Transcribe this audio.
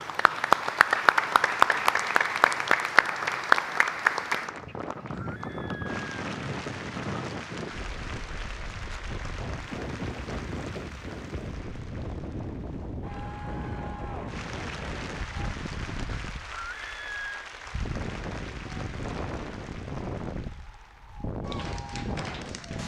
(no speech)